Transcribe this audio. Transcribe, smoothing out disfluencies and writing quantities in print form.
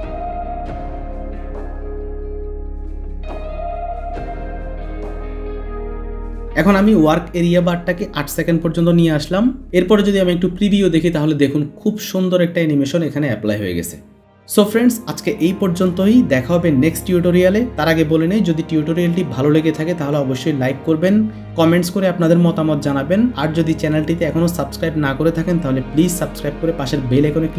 এখন আমি work area বারটাকে 8 second পর্যন্ত নিয়ে আসলাম। এরপরে যদি আমি একটু প্রিভিউ দেখি তাহলে দেখুন খুব সুন্দর একটা অ্যানিমেশন এখানে অ্যাপ্লাই হয়ে গেছে। সো ফ্রেন্ডস, আজকে এই পর্যন্তই, দেখা হবে নেক্সট টিউটোরিয়ালে। তার আগে বলে নেই, যদি টিউটোরিয়ালটি ভালো লেগে থাকে তাহলে অবশ্যই লাইক করবেন, কমেন্টস করে আপনাদের মতামত জানাবেন। আর যদি চ্যানেলটিতে এখনো সাবস্ক্রাইব না করে থাকেন তাহলে প্লিজ সাবস্ক্রাইব করে পাশের বেল আইকনে